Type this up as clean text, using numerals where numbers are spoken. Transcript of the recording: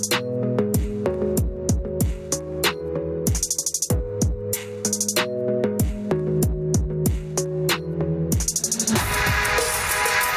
(no speech)